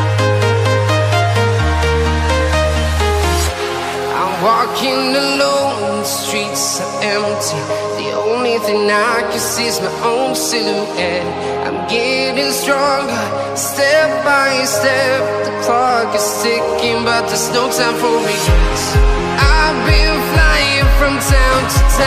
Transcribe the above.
Walking alone, the streets are empty. The only thing I can see is my own silhouette. I'm getting stronger, step by step. The clock is ticking, but there's no time for me. I've been flying from town to town.